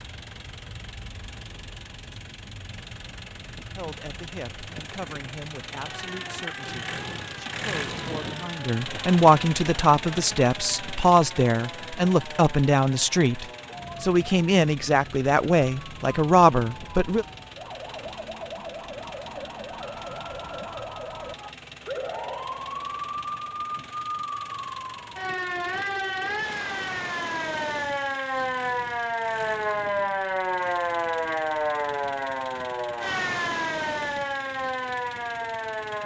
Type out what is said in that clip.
Held at the hip and covering him with absolute certainty. She closed the door behind her, and walking to the top of the steps, paused there and looked up and down the street. So he came in exactly that way, like a robber, but really...